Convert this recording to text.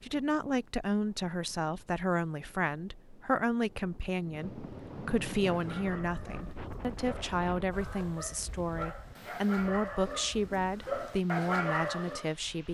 She did not like to own to herself that her only friend, her only companion, could feel and hear nothing. As a sensitive child, everything was a story, and the more books she read, the more imaginative she became.